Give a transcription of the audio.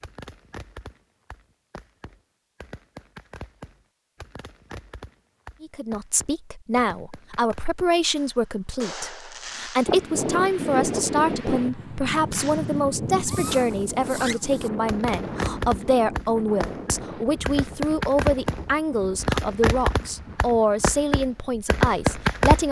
We could not speak. Now, our preparations were complete, and it was time for us to start upon perhaps one of the most desperate journeys ever undertaken by men of their own wills, which we threw over the angles of the rocks or salient points of ice, letting